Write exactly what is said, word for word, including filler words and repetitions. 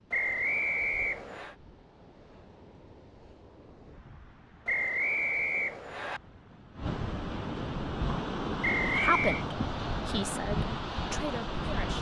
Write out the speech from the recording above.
Happened, he said. Trader Parrish